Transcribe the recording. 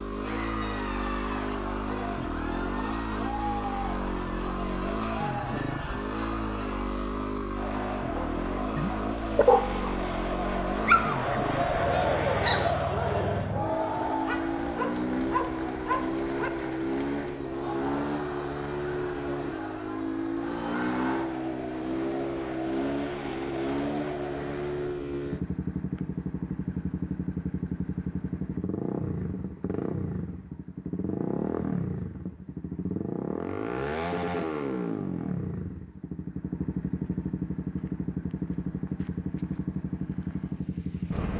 (no speech)